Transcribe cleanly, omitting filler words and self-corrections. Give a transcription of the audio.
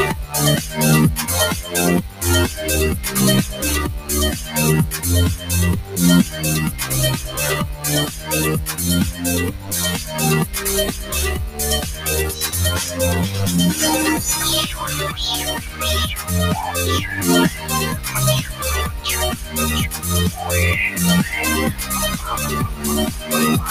(no speech)